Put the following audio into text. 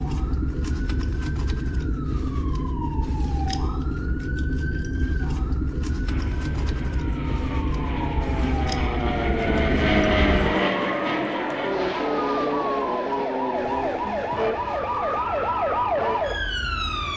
(no speech)